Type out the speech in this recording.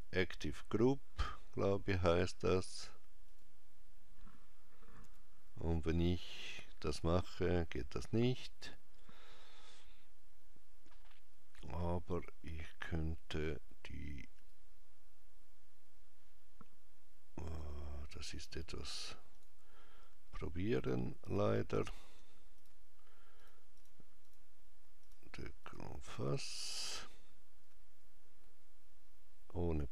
Active Group, glaube ich, heißt das. Und wenn ich das mache, geht das nicht. Aber ich könnte die... das ist etwas probieren, leider. Fass ohne